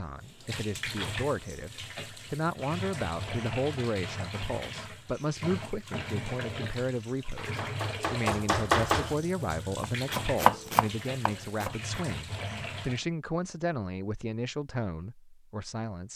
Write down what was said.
icon, if it is to be authoritative, cannot wander about through the whole duration of the pulse, but must move quickly to a point of comparative repose, remaining until just before the arrival of the next pulse when it again makes a rapid swing, finishing coincidentally with the initial tone, or silence,